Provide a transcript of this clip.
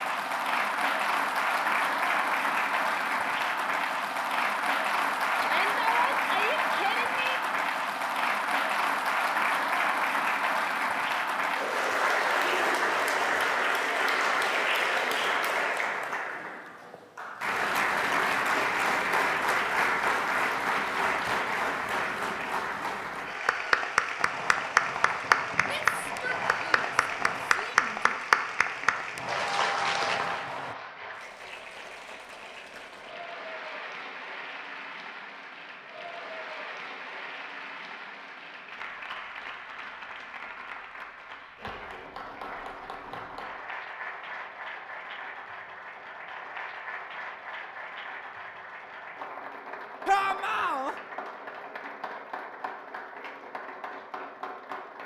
Come on!